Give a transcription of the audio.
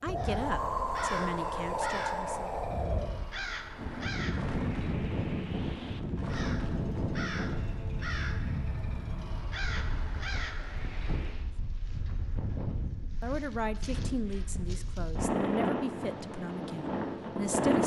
I'd get up, said Manicamp, stretching himself. If I were to ride 15 leagues in these clothes, they would never be fit to put on again. And instead of